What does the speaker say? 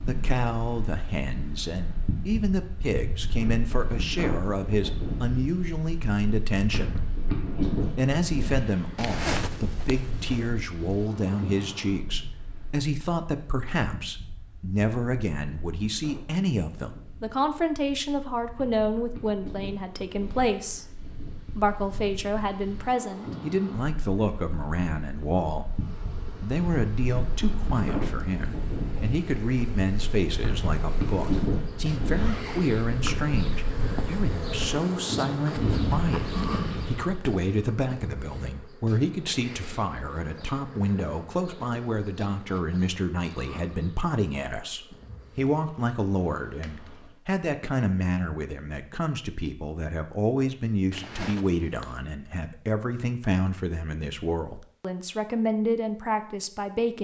The cow, the hens, and even the pigs came in for a share of his unusually kind attention, and as he fed them all the big tears rolled down his cheeks, as he thought that perhaps never again would he see any of them. The confrontation of Hardquanonne with Gwynplaine had taken place. Barkilphedro had been present. He didn't like the look of Moran and Wall. They were a deal too quiet for him, and he could read men's faces like a book. It seemed very queer and strange, everything so silent and quiet. He crept away to the back of the building, where he could see to fire at a top window close by where the doctor and Mr. Knightley had been potting at us. He walked like a lord, and had that kind of manner with him that comes to people that have always been used to be waited on and have everything found for them in this world. Recommended and practiced by Bacon